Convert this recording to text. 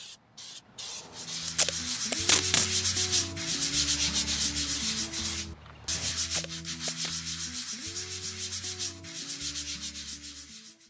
(no speech)